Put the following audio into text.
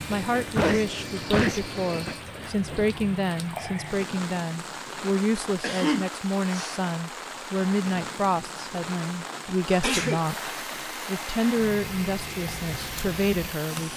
My heart would wish we broke before, since breaking then, were useless as next morning's sun, where midnight frosts had lain. We guessed it not. With tenderer industriousness pervaded her, we